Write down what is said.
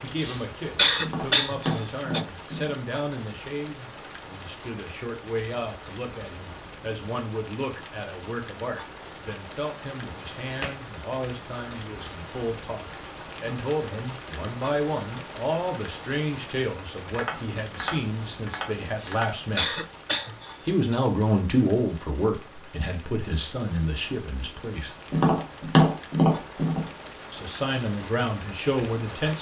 He gave him a kick, took him up in his arms, set him down in the shade, and stood a short way off to look at him, as one would look at a work of art, then felt him with his hand, and all this time he was in full talk, and told him, one by one, all the strange tales of what he had seen since they had last met. He was now grown too old for work, and had put his son in the ship in his place. A sign on the ground to show where the tents